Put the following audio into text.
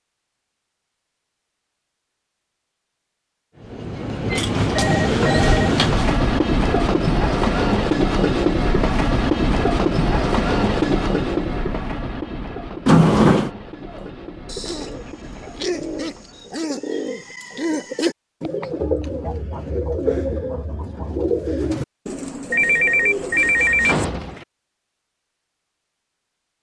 (no speech)